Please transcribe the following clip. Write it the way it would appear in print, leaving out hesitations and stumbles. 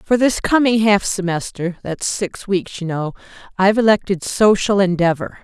For this coming half semester, that's 6 weeks, I've elected social endeavor.